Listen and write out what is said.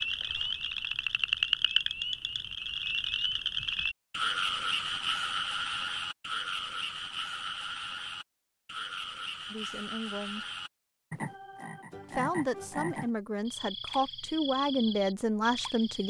In England. Found that some immigrants had caulked 2 wagon beds and lashed them together.